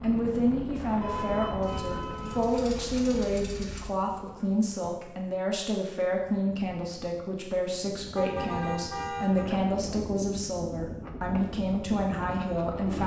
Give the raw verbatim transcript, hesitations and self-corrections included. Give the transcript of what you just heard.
And within he found a fair altar, full richly arrayed with cloth of clean silk, and there stood a fair clean candlestick, which bare six great candles, and the candlestick was of silver. And he came to an high hill, and found